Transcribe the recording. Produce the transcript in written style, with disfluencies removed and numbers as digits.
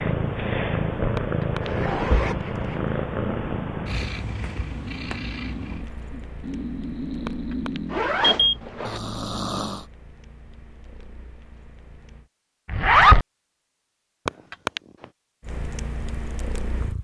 (no speech)